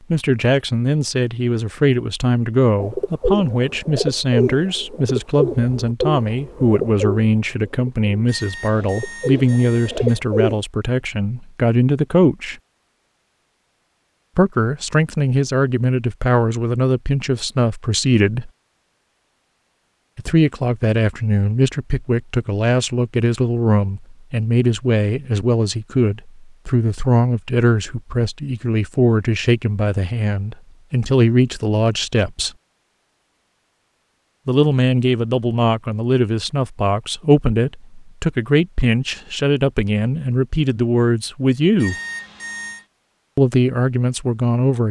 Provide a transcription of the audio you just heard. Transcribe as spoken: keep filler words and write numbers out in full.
Mister Jackson then said he was afraid it was time to go, upon which Missus Sanders, Missus Clubmans, and Tommy, who it was arranged should accompany Missus Bartle, leaving the others to Mister Rattle's protection, got into the coach. Perker, strengthening his argumentative powers with another pinch of snuff, proceeded. At three o'clock that afternoon, Mister Pickwick took a last look at his little room, and made his way, as well as he could, through the throng of debtors who pressed eagerly forward to shake him by the hand, until he reached the lodge steps. The little man gave a double knock on the lid of his snuff-box, opened it, took a great pinch, shut it up again, and repeated the words, "With you." All of the arguments were gone over